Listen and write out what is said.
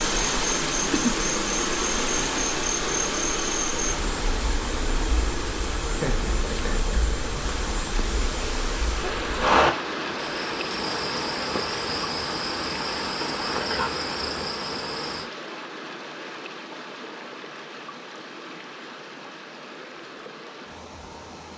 (no speech)